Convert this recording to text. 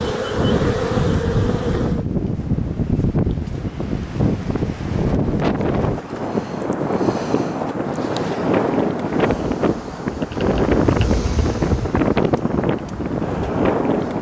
(no speech)